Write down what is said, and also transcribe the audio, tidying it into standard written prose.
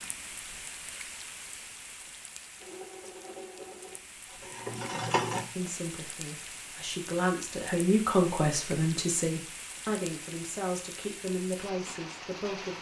In sympathy, as she glanced at her new conquest for them to see, adding for themselves to keep them in the places, the bulk of